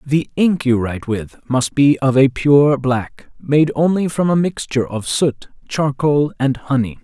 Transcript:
The ink you write with must be of a pure black, made only from a mixture of soot, charcoal, and honey.